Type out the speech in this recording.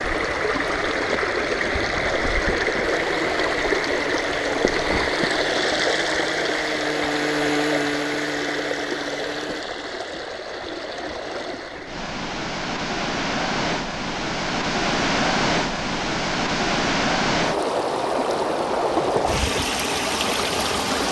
(no speech)